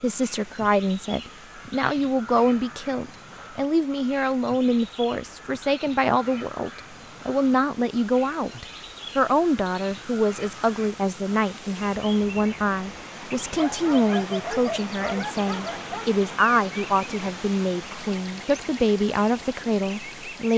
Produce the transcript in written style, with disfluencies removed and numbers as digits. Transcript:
His sister cried and said, "Now you will go and be killed, and leave me here alone in the forest, forsaken by all the world. I will not let you go out." Her own daughter, who was as ugly as the night and had only one eye, was continually reproaching her and saying, "It is I who ought to have been made queen," took the baby out of the cradle, laid